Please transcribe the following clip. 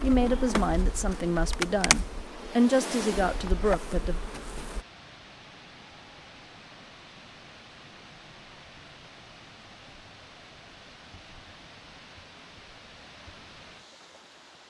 He made up his mind that something must be done, and just as he got to the brook that